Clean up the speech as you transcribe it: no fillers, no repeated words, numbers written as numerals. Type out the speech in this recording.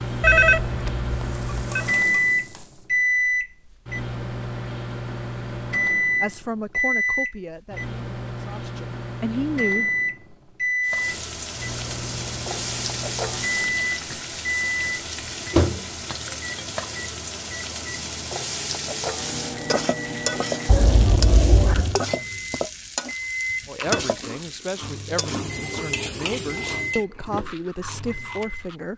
as from a cornucopia that knew exhaustion, and he knew everything, especially everything concerning the neighbors. Spilled coffee with a stiff forefinger.